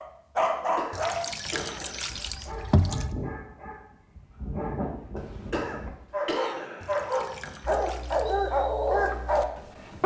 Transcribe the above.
(no speech)